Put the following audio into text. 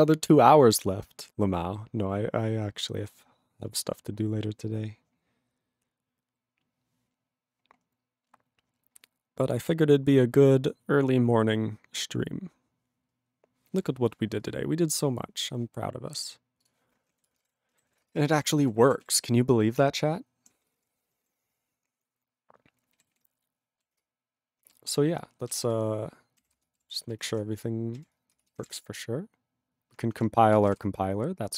Another 2 hours left, Lamau. No, I actually have stuff to do later today. But I figured it'd be a good early morning stream. Look at what we did today. We did so much. I'm proud of us. And it actually works. Can you believe that, chat? So yeah, let's just make sure everything works for sure. We can compile our compiler. That's